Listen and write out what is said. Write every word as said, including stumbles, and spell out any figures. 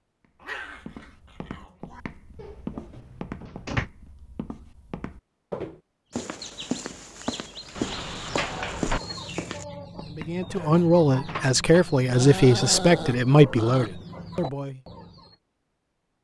Began to unroll it as carefully as if he suspected it might be loaded. Poor boy.